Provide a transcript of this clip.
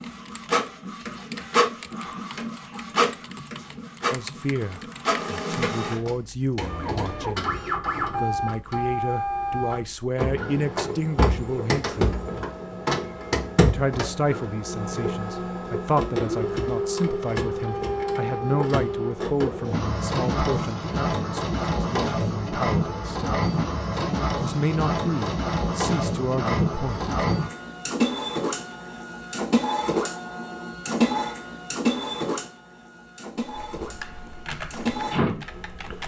Cause fear continue towards you, watching. Because my creator, do I swear inextinguishable hatred. I tried to stifle these sensations. I thought that as I could not sympathize with him, I had no right to withhold from him a small portion of happiness which was in my power to bestow. This may not be, but cease to argue the point.